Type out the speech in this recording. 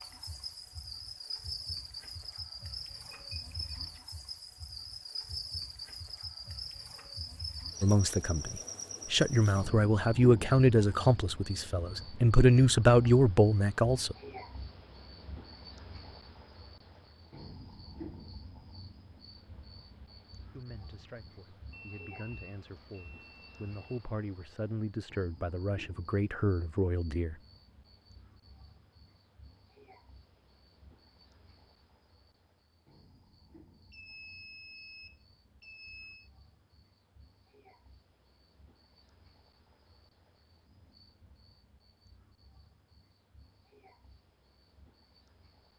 amongst the company. Shut your mouth, or I will have you accounted as accomplice with these fellows, and put a noose about your bull neck also. Who meant to strike for it? He had begun to answer forward, when the whole party were suddenly disturbed by the rush of a great herd of royal deer.